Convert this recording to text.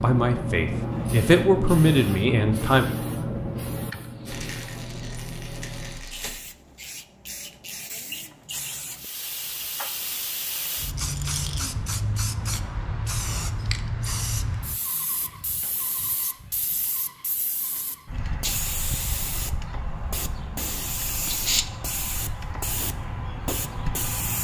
by my faith, if it were permitted me and time...